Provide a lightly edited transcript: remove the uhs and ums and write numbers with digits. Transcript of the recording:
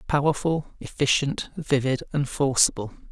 Powerful, efficient, vivid and forcible.